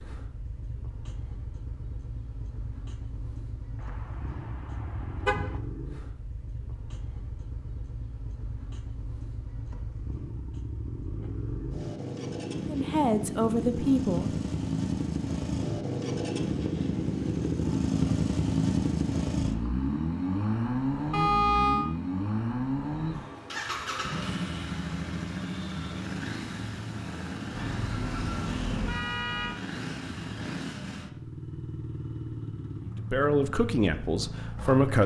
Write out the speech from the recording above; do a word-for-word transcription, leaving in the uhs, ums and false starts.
And heads over the people. Barrel of cooking apples from a